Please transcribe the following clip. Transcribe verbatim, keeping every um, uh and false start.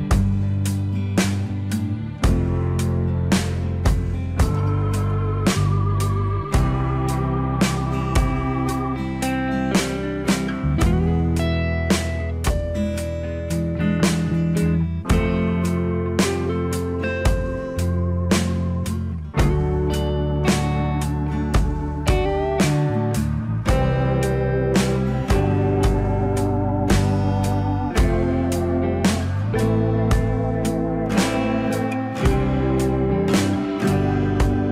(no speech)